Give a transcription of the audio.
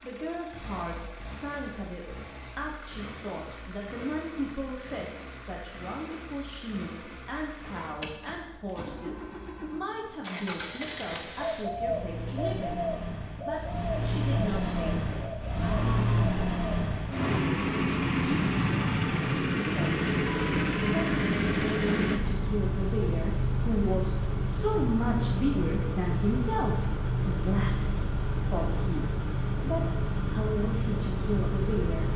The girl's heart sank a little as she thought that the man who possessed such wonderful sheep and cows and horses might have built himself a prettier place to live in, but she did not say so. To kill the bear, who was so much bigger than himself. At last, thought he. But how was he to kill the bear?